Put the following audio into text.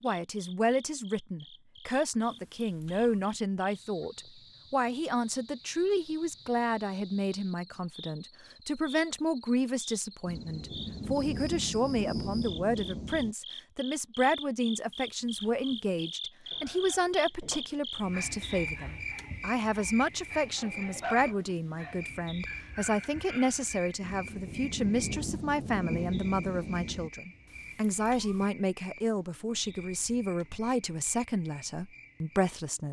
Why, it is well it is written, curse not the king, no, not in thy thought. Why, he answered that truly he was glad I had made him my confidant, to prevent more grievous disappointment, for he could assure me upon the word of a prince that Miss Bradwardine's affections were engaged, and he was under a particular promise to favour them. I have as much affection for Miss Bradwardine, my good friend, as I think it necessary to have for the future mistress of my family and the mother of my children. Anxiety might make her ill before she could receive a reply to a second letter. Breathlessness.